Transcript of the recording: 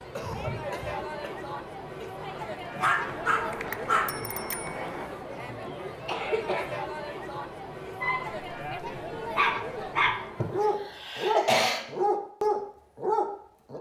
(no speech)